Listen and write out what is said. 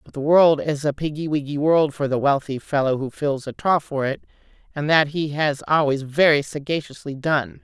But the world is a piggy-wiggy world for the wealthy fellow who fills a trough for it, and that he has always very sagaciously done.